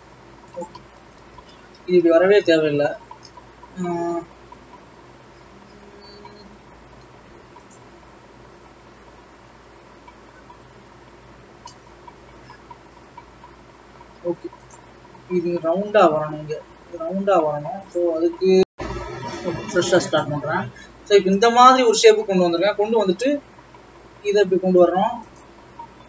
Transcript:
இது வரவே தேவையில்லை. ஓகே, இது ரவுண்டா வரணும், இங்க ரவுண்டா வரணும். ஸோ அதுக்கு ஃப்ரெஷ்ஷாக ஸ்டார்ட் பண்ணுறேன். ஸோ இப்போ இந்த மாதிரி ஒரு ஷேப்பு கொண்டு வந்துருக்கேன். கொண்டு வந்துட்டு இதை இப்படி கொண்டு வரணும்.